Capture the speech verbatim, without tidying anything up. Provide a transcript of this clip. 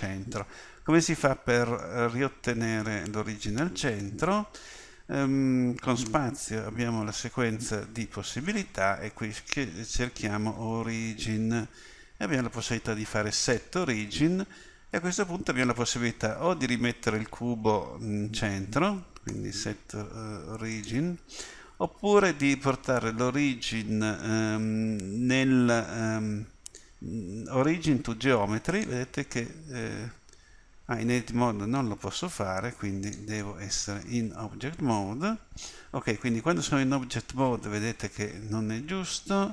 centro. Come si fa per riottenere l'origine al centro? Um, con spazio abbiamo la sequenza di possibilità e qui che cerchiamo origin e abbiamo la possibilità di fare set origin e a questo punto abbiamo la possibilità o di rimettere il cubo in centro, quindi set uh, origin, oppure di portare l'origin um, nel um, origin to geometry. Vedete che eh, ah, in edit mode non lo posso fare, quindi devo essere in object mode. Ok, quindi quando sono in object mode vedete che non è giusto.